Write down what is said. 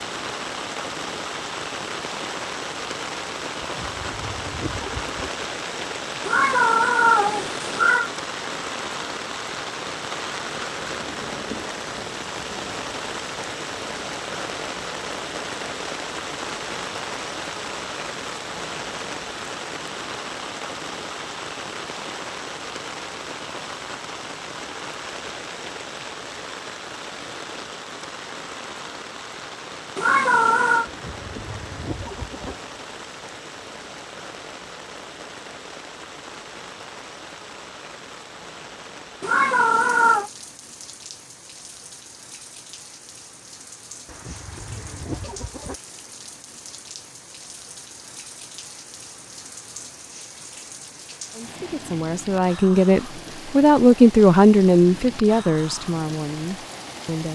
Take it somewhere so that I can get it without looking through 150 others tomorrow morning.